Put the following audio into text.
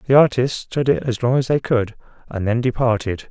The artists stood it as long as they could, and then departed.